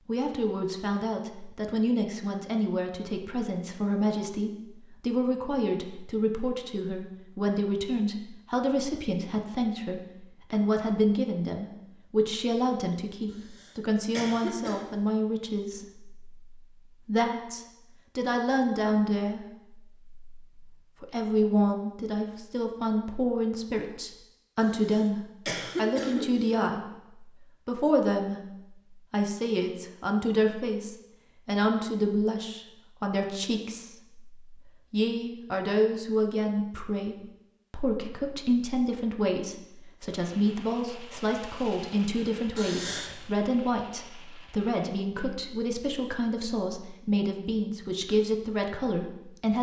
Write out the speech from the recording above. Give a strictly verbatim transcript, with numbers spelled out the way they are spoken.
We afterwards found out that when eunuchs went anywhere to take presents for Her Majesty, they were required to report to her, when they returned, how the recipient had thanked her and what had been given them, which she allowed them to keep, "to conceal myself and my riches." That did I learn down there. For every one did I still find poor in spirit, unto them I look into the eye, before them I say it unto their face, and unto the blush on their cheeks, Ye are those who again pray. Pork cooked in ten different ways, such as meat balls sliced cold in two different ways, red and white, the red being cooked with a special kind of sauce made of beans which gives it the red color, and has